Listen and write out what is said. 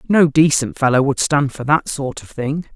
No decent fellow would stand for that sort of thing.